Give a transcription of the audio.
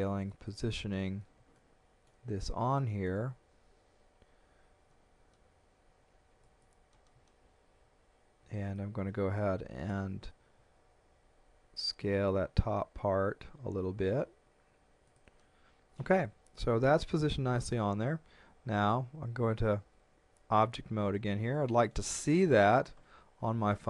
positioning this on here. And I'm going to go ahead and scale that top part a little bit. Okay, so that's positioned nicely on there. Now I'm going to object mode again here. I'd like to see that on my phone.